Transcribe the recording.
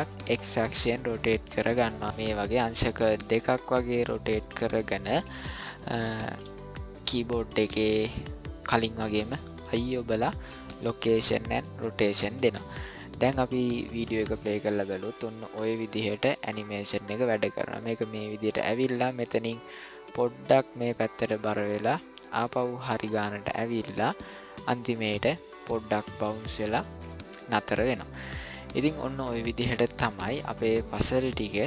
x අක්ෂයෙන් rotate කරගන්නවා. මේ වගේ අංශක දෙකක් වගේ රොටේට් කරගෙන කීබෝඩ් එකේ කලින් වගේම අයි ඔබලා ලොකේෂන් and rotation දෙනවා. දැන් අපි වීඩියෝ එක ප්ලේ කරලා බලුවොත් ඔන්න ওই විදිහට ඇනිමේෂන් එක වැඩ කරනවා. මේක මේ විදිහට ඇවිල්ලා මෙතනින් පොඩ්ඩක් මේ පැත්තට බර වෙලා ආපහු හරි ගානට ඇවිල්ලා අන්තිමේට පොඩ්ඩක් බවුන්ස් වෙලා නතර වෙනවා. ඉතින් ඔන්න ওই විදිහට තමයි අපේ පසල් ටික